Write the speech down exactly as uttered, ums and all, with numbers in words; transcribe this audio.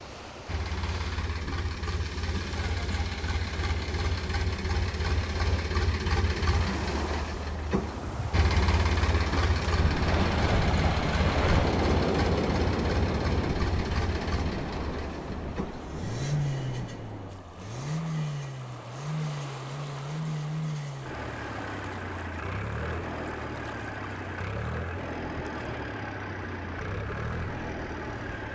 (no speech)